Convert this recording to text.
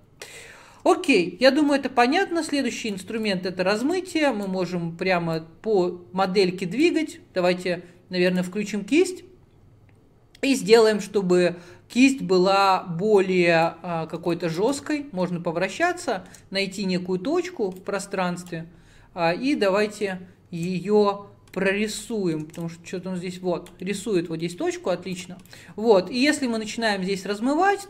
Окей, я думаю, это понятно. Следующий инструмент – это размытие. Мы можем прямо по модельке двигать. Давайте, наверное, включим кисть. И сделаем, чтобы кисть была более какой-то жесткой. Можно повращаться, найти некую точку в пространстве. И давайте ее прорисуем, потому что что-то он здесь вот рисует вот здесь точку, отлично. Вот, и если мы начинаем здесь размывать,